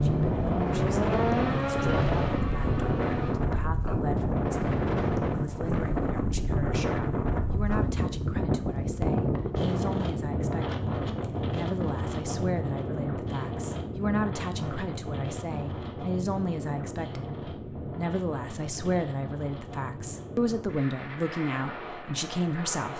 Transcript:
She bit cautiously and strode out of the back door to the path that led from the table. It was lingering there when she heard her shout. "You are not attaching credit to what I say. It is only as I expected. Nevertheless, I swear that I have related the facts. You are not attaching credit to what I say. It is only as I expected. Nevertheless, I swear that I have related the facts." She was at the window, looking out, and she came herself,